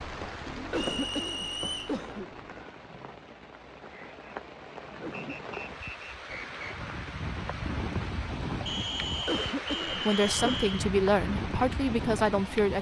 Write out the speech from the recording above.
When there's something to be learned, partly because I don't fear